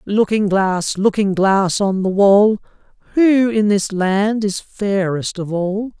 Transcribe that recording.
Looking glass on the wall, who in this land is fairest of all?